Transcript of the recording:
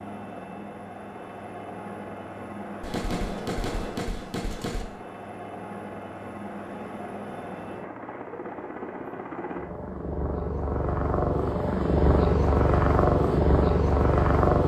(no speech)